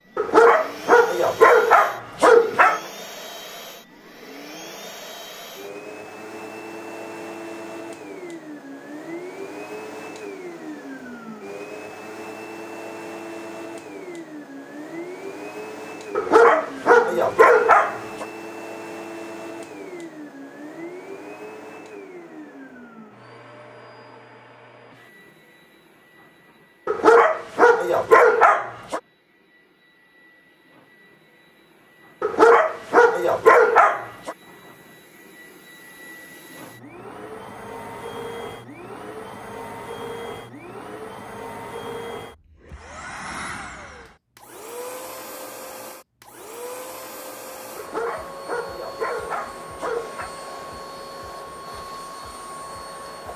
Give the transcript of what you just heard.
(no speech)